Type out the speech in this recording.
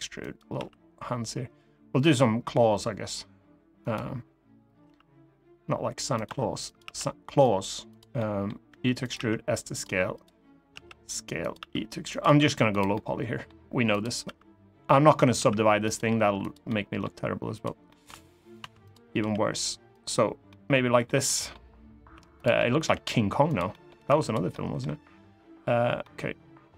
extrude little hands here. We'll do some claws, I guess. Not like Santa Claus. Claws. E to extrude, S to scale. Scale, E to extrude. I'm just going to go low poly here. We know this. I'm not going to subdivide this thing. That'll make me look terrible as well. Even worse. So maybe like this. It looks like King Kong now. That was another film, wasn't it? Okay.